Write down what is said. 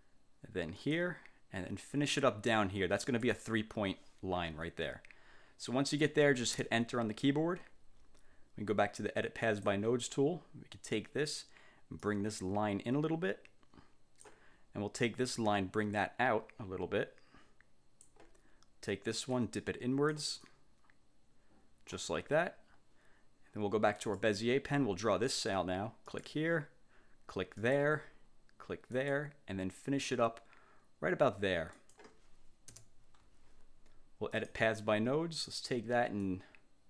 and then here, and then finish it up down here. That's going to be a 3-point line right there. So once you get there, just hit enter on the keyboard. We can go back to the edit paths by nodes tool. We can take this and bring this line in a little bit, and we'll take this line, bring that out a little bit. Take this one, dip it inwards, just like that. Then we'll go back to our Bezier pen. We'll draw this sail now. Click here, click there, and then finish it up right about there. We'll edit paths by nodes. Let's take that and